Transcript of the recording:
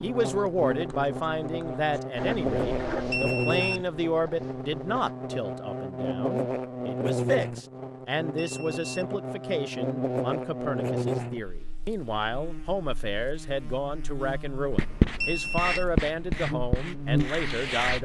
He was rewarded by finding that, at any rate, the plane of the orbit did not tilt up and down. It was fixed, and this was a simplification on Copernicus's theory. Meanwhile, home affairs had gone to rack and ruin. His father abandoned the home and later died